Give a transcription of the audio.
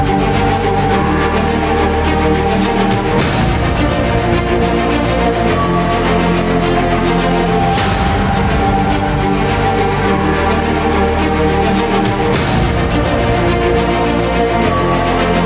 (no speech)